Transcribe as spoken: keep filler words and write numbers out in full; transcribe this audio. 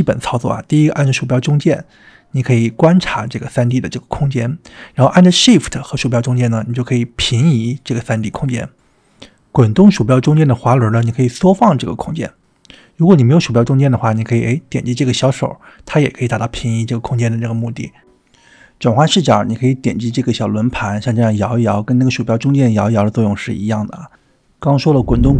本操作啊，第一个按着鼠标中键，你可以观察这个 三 D 的这个空间，然后按着 Shift 和鼠标中键呢，你就可以平移这个 三 D 空间。滚动鼠标中间的滑轮呢，你可以缩放这个空间。如果你没有鼠标中键的话，你可以哎点击这个小手，它也可以达到平移这个空间的这个目的。转换视角，你可以点击这个小轮盘，像这样摇一摇，跟那个鼠标中键摇一摇的作用是一样的啊。刚说了滚动